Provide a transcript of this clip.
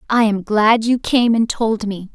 I am glad you came and told me.